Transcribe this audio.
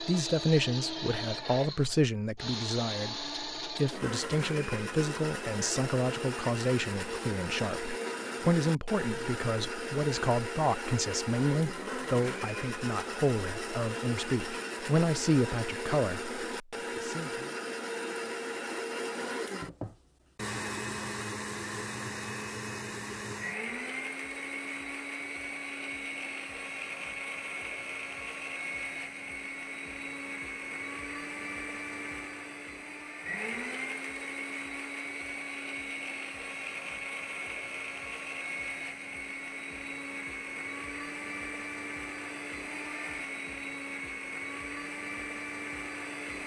These definitions would have all the precision that could be desired if the distinction between physical and psychological causation were clear and sharp. The point is important because what is called thought consists mainly, though I think not wholly, of inner speech. When I see a patch of color,